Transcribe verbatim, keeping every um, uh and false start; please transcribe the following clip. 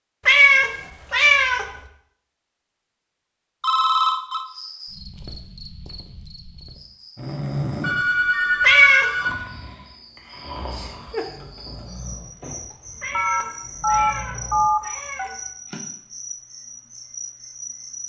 (no speech)